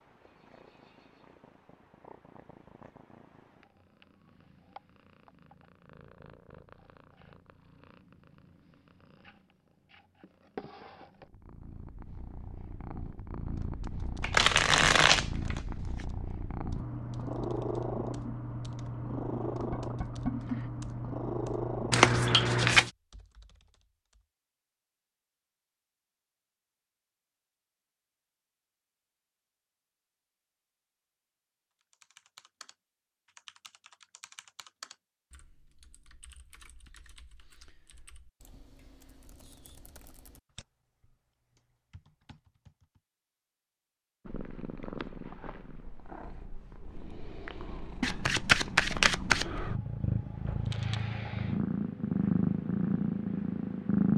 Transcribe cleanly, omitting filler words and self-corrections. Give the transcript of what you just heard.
(no speech)